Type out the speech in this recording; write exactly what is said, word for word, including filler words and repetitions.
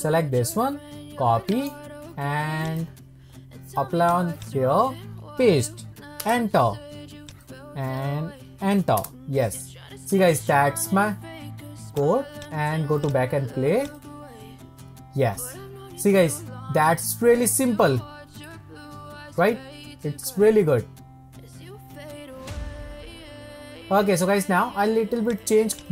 select this one, copy and apply on here, paste, enter and enter. Yes, see guys, that's my code, and go to back and play. Yes, see guys, that's really simple, right? It's really good. Okay, so guys, now I'll little bit change